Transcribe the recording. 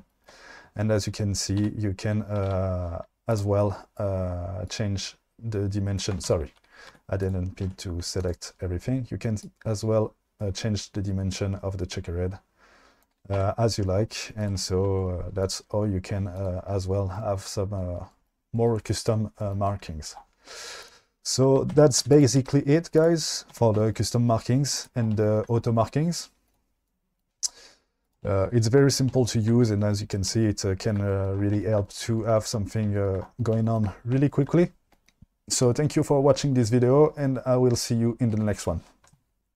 And as you can see, you can as well change the dimension. Sorry, I didn't need to select everything. You can as well change the dimension of the checkerhead as you like, and so that's all. You can as well have some more custom markings. So that's basically it, guys, for the custom markings and the auto markings. It's very simple to use, and as you can see, it can really help to have something going on really quickly. So thank you for watching this video, and I will see you in the next one.